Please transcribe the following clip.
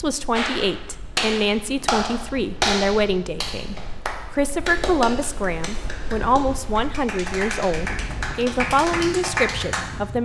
was 28 and Nancy 23 when their wedding day came. Christopher Columbus Graham, when almost 100 years old, gave the following description of the